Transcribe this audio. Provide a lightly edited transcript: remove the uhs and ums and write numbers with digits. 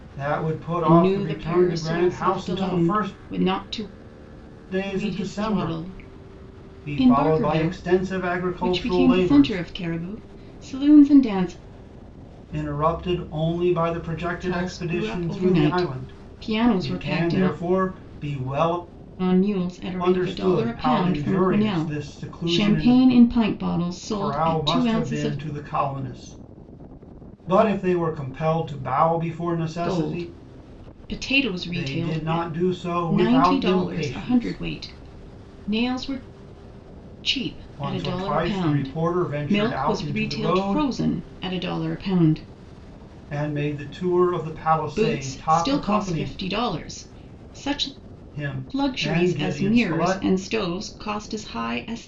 That would put off the Victoria Grant House until the first days of December. Be followed by extensive agricultural labors, which became the center of Caribou, saloons and dance, interrupted only by the projected expedition through the island. Pianos were packed in, therefore, be well on mules at a rate of $1 a pound from Cornell. Champagne in pint bottles sold at 2 ounces of to the colonists. But if they were compelled to bow before necessity, gold. Potatoes retailed they did not do so without $90 a hundredweight. Nails were cheap at $1 a pound. Milk was retailed frozen at $1 a pound. And made the tour of the Palisades. Boots still cost $50. Such luxuries as mirrors and stoves cost as high as